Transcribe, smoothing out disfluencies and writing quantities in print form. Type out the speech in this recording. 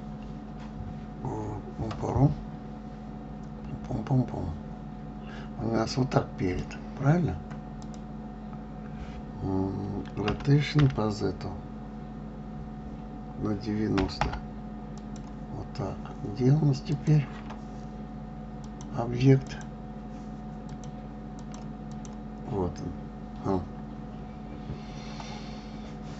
Пум-пум-пум. Он нас вот так пилит, правильно? Rotation по Z на 90. Вот так. Где у нас теперь объект? Вот он.